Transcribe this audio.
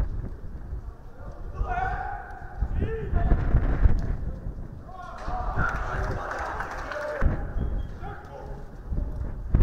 (no speech)